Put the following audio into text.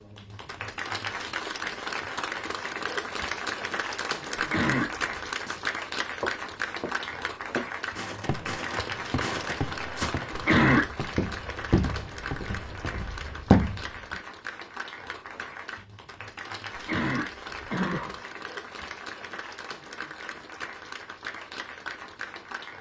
(no speech)